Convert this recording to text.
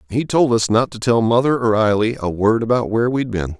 He told us not to tell Mother or Eiley a word about where we'd been.